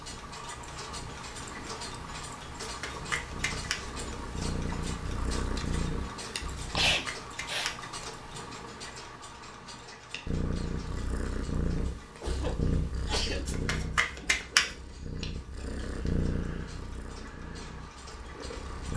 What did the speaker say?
(no speech)